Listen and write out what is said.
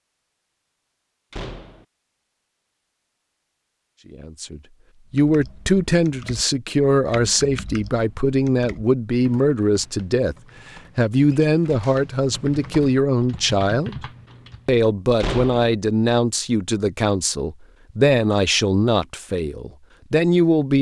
She answered, "You were too tender to secure our safety by putting that would-be murderess to death. Have you then the heart, husband, to kill your own child? Fail but when I denounce you to the council. Then I shall not fail. Then you will be